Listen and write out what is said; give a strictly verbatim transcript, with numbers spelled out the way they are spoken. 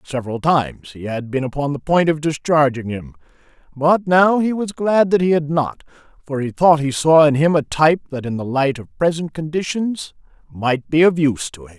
Several times he had been upon the point of discharging him, but now he was glad that he had not, for he thought he saw in him a type that in the light of present conditions might be of use to him.